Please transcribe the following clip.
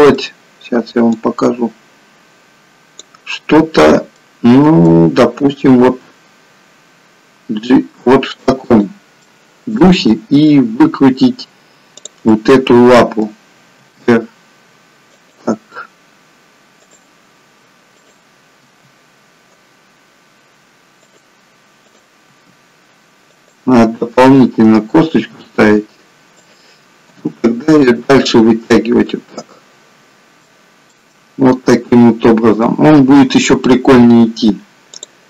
Сейчас я вам покажу. Что-то, ну, допустим, вот в таком духе и выкрутить вот эту лапу. Так. Надо дополнительно косточку ставить. Тогда ее дальше вытягивать вот так. Вот таким вот образом. Он будет еще прикольнее идти.